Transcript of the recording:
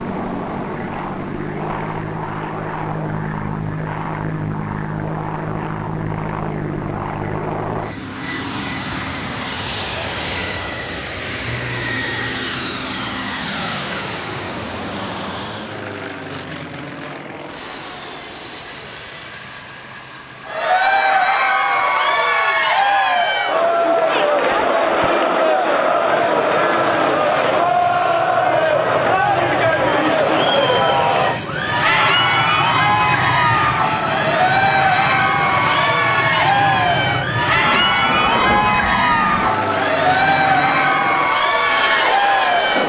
(no speech)